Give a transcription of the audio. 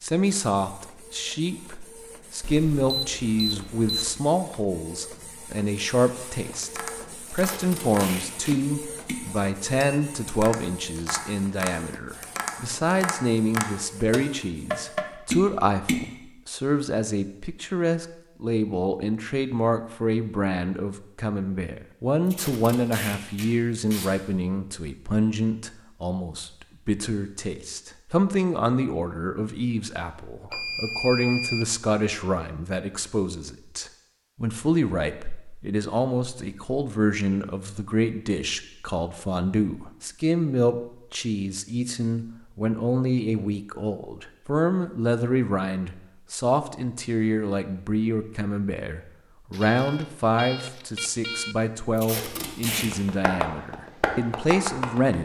Semi-soft sheep skim milk cheese with small holes and a sharp taste. Pressed in forms 2 by 10 to 12 inches in diameter. Besides naming this berry cheese, Tour Eiffel serves as a picturesque label and trademark for a brand of Camembert. 1 to 1.5 years in ripening to a pungent, almost bitter taste. Something on the order of Eve's apple, according to the Scottish rhyme that exposes it. When fully ripe, it is almost a cold version of the great dish called fondue. Skim milk cheese eaten when only a week old. Firm, leathery rind, soft interior like brie or camembert. Round 5 to 6 by 12 inches in diameter. In place of rennet,